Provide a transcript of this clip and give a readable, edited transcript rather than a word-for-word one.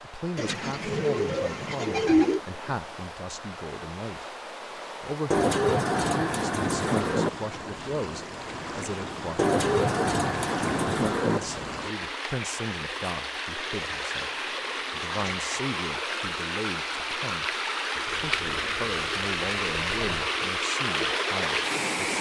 The plain was half swallowed by twilight and half in dusty golden light. Overhead, the sky was flushed with rose, as it had flushed with gold. Prince Sindhnath who hid himself. The divine savior who delayed to come. The country of birds no longer in wind nor seen in fire.